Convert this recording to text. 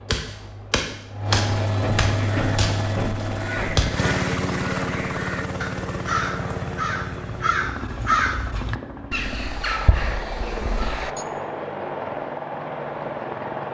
(no speech)